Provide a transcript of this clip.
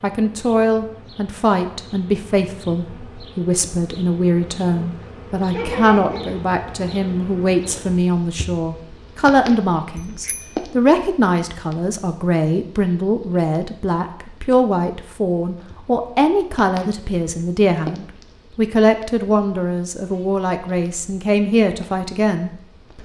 "I can toil and fight and be faithful," he whispered in a weary tone, "but I cannot go back to him who waits for me on the shore." Colour and markings. The recognised colours are grey, brindle, red, black, pure white, fawn, or any colour that appears in the deerhound. "We collected wanderers of a warlike race and came here to fight again."